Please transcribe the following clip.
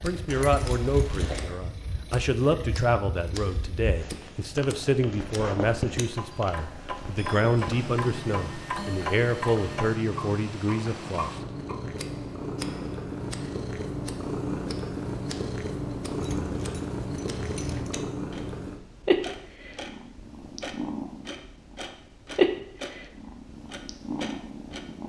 Prince Murat or no Prince Murat, I should love to travel that road today instead of sitting before a Massachusetts fire with the ground deep under snow and the air full of 30 or 40 degrees of frost.